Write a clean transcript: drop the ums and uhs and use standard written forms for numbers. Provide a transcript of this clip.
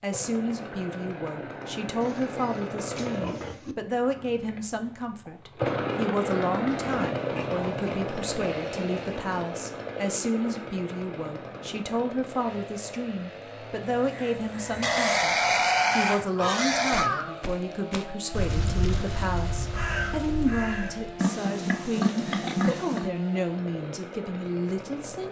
As soon as Beauty awoke, she told her father this dream, but though it gave him some comfort, he was a long time before he could be persuaded to leave the palace. As soon as Beauty awoke, she told her father this dream, but though it gave him some comfort, he was a long time before he could be persuaded to leave the palace. "Heaven grant it," sighed the Queen, "but are there no means of giving a little sleep